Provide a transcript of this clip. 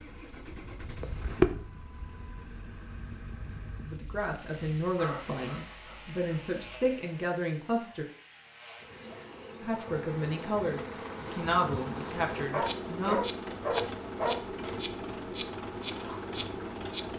With grass as in northern climes, but in such thick and gathering clusters, patchwork of many colours. Kinabalu was captured.